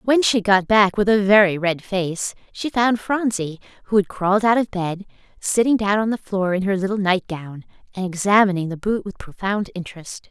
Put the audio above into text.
When she got back with a very red face, she found Phronsie, who had crawled out of bed, sitting down on the floor in her little nightgown and examining the boot with profound interest.